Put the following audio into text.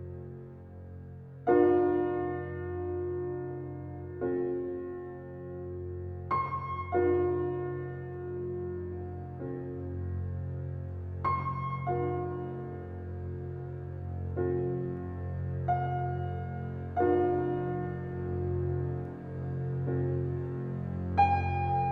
(no speech)